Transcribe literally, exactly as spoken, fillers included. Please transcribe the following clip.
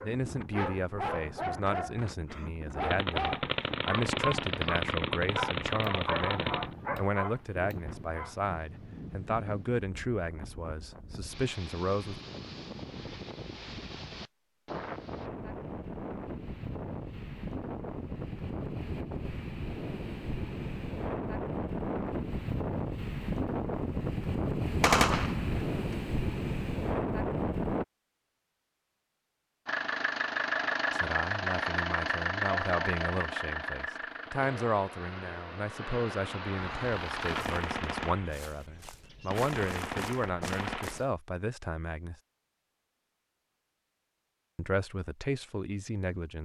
The innocent beauty of her face was not as innocent to me as it had been. I mistrusted the natural grace and charm of her manner, and when I looked at Agnes by her side, and thought how good and true Agnes was, suspicions arose with... being a little shamefaced. Times are altering now, and I suppose I shall be in a terrible state of earnestness one day or other. My wonder is that you are not in earnest yourself by this time, Agnes. Dressed with a tasteful, easy negligence,